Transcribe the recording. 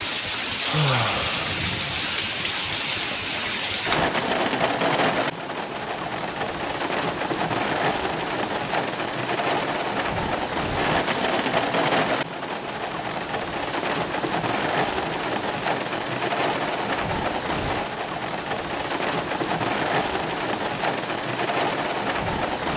(no speech)